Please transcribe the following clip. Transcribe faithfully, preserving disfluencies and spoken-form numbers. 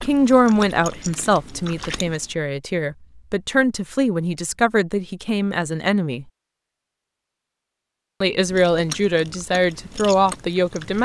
King Joram went out himself to meet the famous charioteer, but turned to flee when he discovered that he came as an enemy. Israel and Judah desired to throw off the yoke of Damascus